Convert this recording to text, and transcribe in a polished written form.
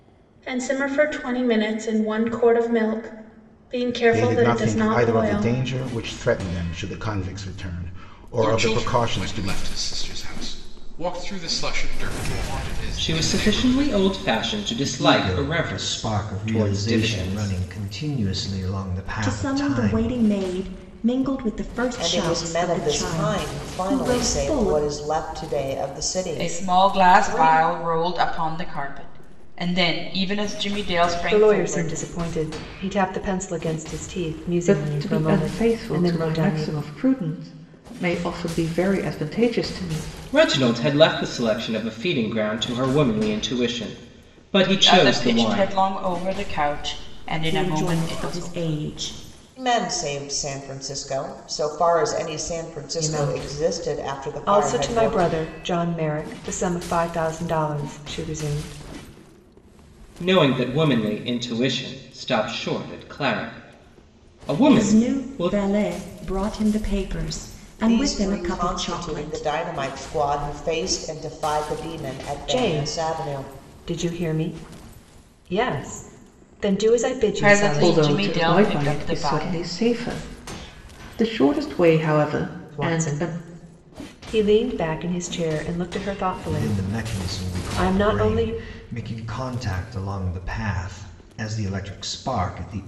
and simmer for 20 minutes in 1 quart of milk, being careful that it does not boil. They did not think either of the danger which threatened them should the convicts return, or of the precautions to be left his sister's house. Walked through the slush of dirt to a haunted. She was sufficiently old-fashioned to dislike a reverence spark of realization running continuously along the path of time. To summon the waiting maid, mingled with the first shouts of the child, finally saved what is left today of the city. A small glass vial rolled upon the carpet. And then, even as Jimmie Dale sprang forward... The lawyer seemed disappointed. He tapped the pencil against his teeth, musingly for a moment, and then wrote down maxim of prudence may also be very advantageous to me. Reginald had left the selection of a feeding ground to her womanly intuition, but he chose the wine. Headlong over the couch, and in a moment of his age. Men saved San Francisco, so far as any San Francisco existed after the fire. Also to my brother, John Merrick, the sum of $5,000, she resumed. Knowing that womanly intuition stopped short at Clara. A woman. His new valet brought him the papers, and with them a cup of chocolate. The dynamite squad who faced and defied the demon at James Avenue. Did you hear me? Yes. Then do as I bid you, Sally. Although to abide by it is certainly safer. The shortest way, however, Watson. He leaned back in his chair and looked at her thoughtfully. In the mechanism we call I am not brain, only making contact along the path, as the electric spark at the